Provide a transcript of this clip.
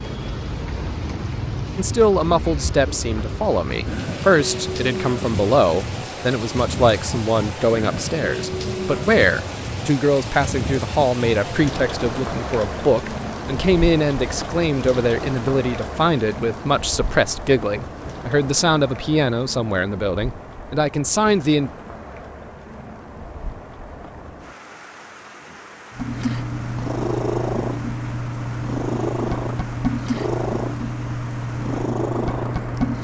And still, a muffled step seemed to follow me. First, it had come from below, then it was much like someone going upstairs. But where? 2 girls passing through the hall made a pretext of looking for a book, and came in and exclaimed over their inability to find it with much suppressed giggling. I heard the sound of a piano somewhere in the building, and I consigned the